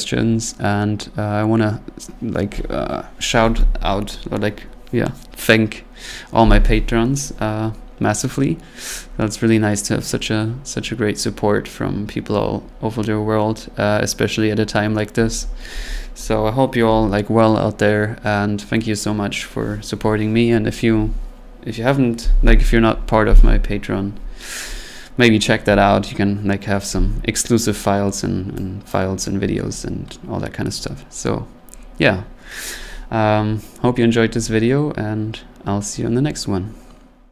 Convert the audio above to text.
questions, and I want to like shout out, or like thank all my patrons massively. That's really nice to have such a great support from people all over the world, especially at a time like this. So I hope you all like well out there, and thank you so much for supporting me. And if you haven't, like, if you're not part of my Patreon, maybe check that out. You can like have some exclusive files and videos and all that kind of stuff. So yeah, hope you enjoyed this video, and I'll see you in the next one.